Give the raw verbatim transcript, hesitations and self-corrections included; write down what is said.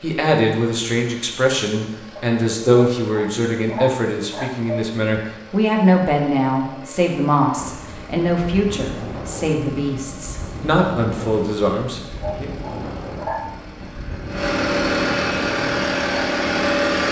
He added, with a strange expression, and as though he were exerting an effort in speaking in this manner, "We have no bed now, save the moss, and no future, save the beasts." Not unfold his arms. He